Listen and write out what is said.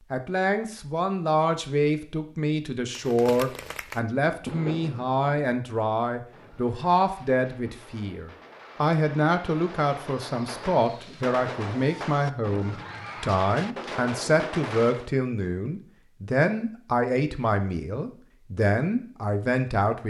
At length, one large wave took me to the shore and left me high and dry, though half dead with fear. I had now to look out for some spot where I could make my home, time, and set to work till noon. Then I ate my meal. Then I went out with